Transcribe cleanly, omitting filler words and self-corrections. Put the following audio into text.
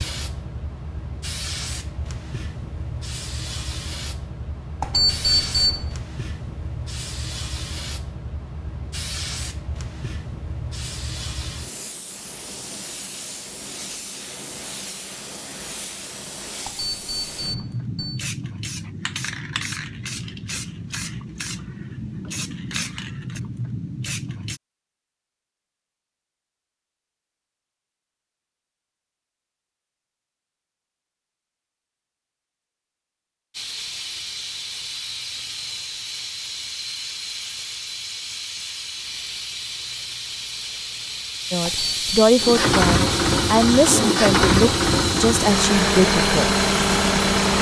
Dory Ford cried, "I miss you trying to look just as she did before."